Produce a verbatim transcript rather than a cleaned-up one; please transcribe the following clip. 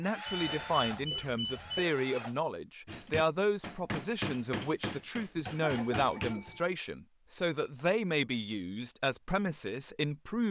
naturally defined in terms of theory of knowledge. They are those propositions of which the truth is known without demonstration, so that they may be used as premises in proving